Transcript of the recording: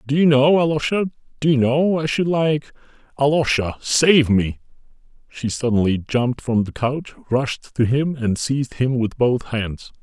Do you know, Alyosha? Do you know? I should like... Alyosha, save me! She suddenly jumped from the couch, rushed to him and seized him with both hands.